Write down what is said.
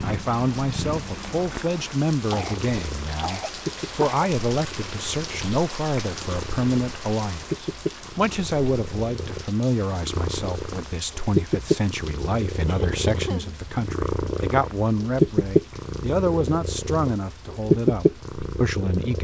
I found myself a full-fledged member of the gang now, for I had elected to search no farther for a permanent alliance. Much as I would have liked to familiarize myself with this 25th century life in other sections of the country, they got one rep, Ray. The other was not strong enough to hold it up. Social and